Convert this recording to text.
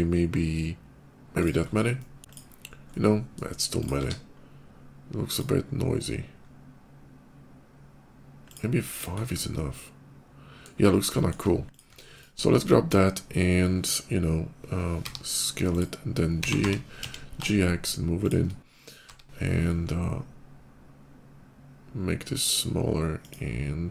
Maybe that many? You know, that's too many. It looks a bit noisy. Maybe 5 is enough. Yeah, it looks kind of cool. So let's grab that and, you know, scale it, and then GX and move it in. And make this smaller and